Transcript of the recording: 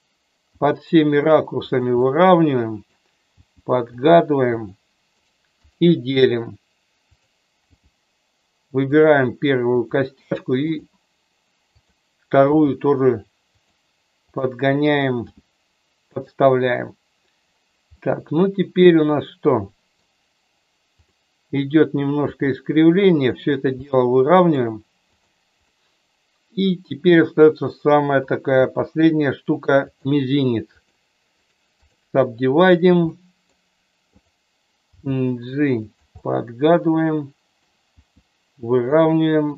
Под всеми ракурсами выравниваем, подгадываем и делим. Выбираем первую костяшку и вторую тоже подгоняем, подставляем. Так, ну теперь у нас что? Идет немножко искривление, все это дело выравниваем. И теперь остается самая такая последняя штука, мизинец. Subdividing, G, подгадываем, выравниваем